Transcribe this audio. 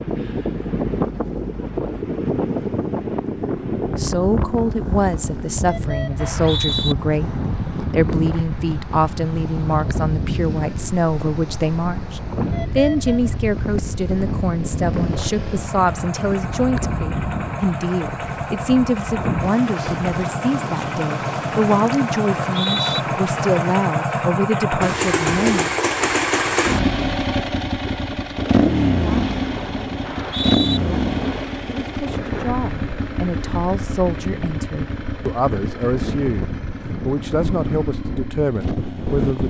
So cold it was that the suffering of the soldiers were great, their bleeding feet often leaving marks on the pure white snow over which they marched. Then Jimmy Scarecrow stood in the corn stubble and shook with sobs until his joints ached. Indeed, it seemed as if wonders would never cease that day, for while rejoicings were still loud over the departure of the mermaids, it was pushed ajar, and a tall soldier entered. Others are assumed, but which does not help us to determine whether the